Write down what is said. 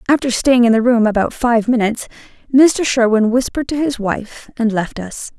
After staying in the room about 5 minutes, Mr. Sherwin whispered to his wife and left us.